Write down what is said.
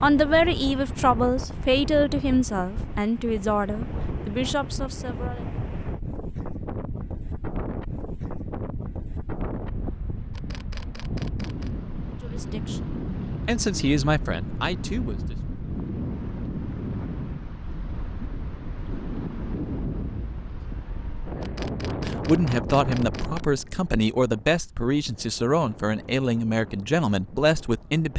On the very eve of troubles fatal to himself and to his order, the bishops of several jurisdictions. And since he is my friend, I too was wouldn't have thought him the properest company or the best Parisian cicerone for an ailing American gentleman blessed with independent